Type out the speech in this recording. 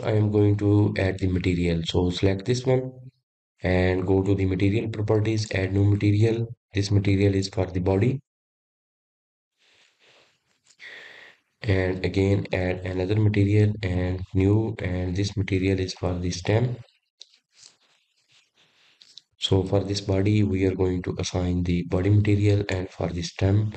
I am going to add the material. So select this one and go to the material properties, add new material. This material is for the body. And again add another material and new, and this material is for the stem. So for this body we are going to assign the body material, and for the stem